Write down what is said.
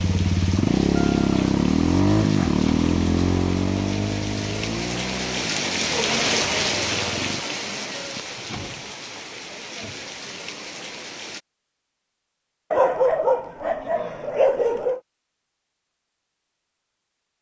(no speech)